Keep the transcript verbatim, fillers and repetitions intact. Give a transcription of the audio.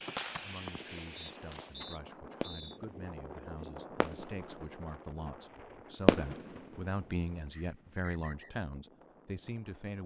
among the trees and stumps and brush which hide a good many of the houses and the stakes which mark the lots, so that, without being as yet very large towns, they seem to fade away